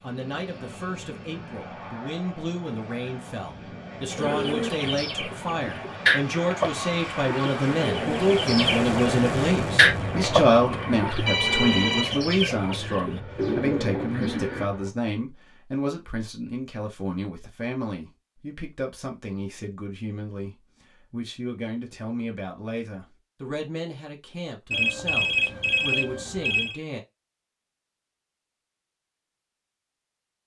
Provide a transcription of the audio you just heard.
On the night of the 1st of April, the wind blew and the rain fell. The straw in which they lay took fire, and George was saved by one of the men who woke him when it was in a blaze. This child, now perhaps 20, was Louise Armstrong, having taken her stepfather's name, and was at Princeton in California with the family. "You picked up something," he said good-humouredly, "which you are going to tell me about later." The red men had a camp to themselves, where they would sing and dance.